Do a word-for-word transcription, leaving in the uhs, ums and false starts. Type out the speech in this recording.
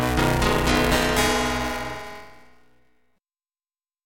(no speech)